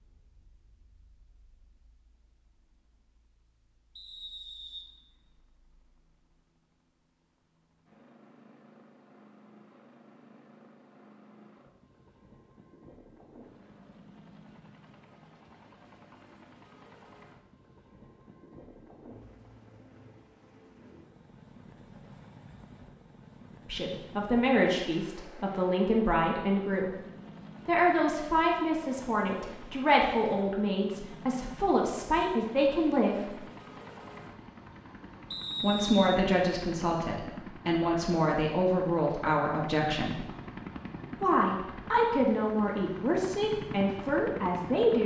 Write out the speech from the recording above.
Of the marriage feast of the Lincoln bride and groom. There are those 5 Misses Hornet, dreadful old maids, as full of spite as they can live. Once more the judges consulted, and once more they overruled our objection. Why, I could no more eat worsted and fur as they do